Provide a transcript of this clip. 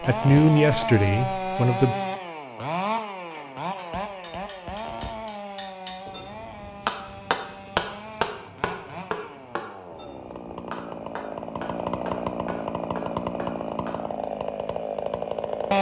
At noon yesterday, one of the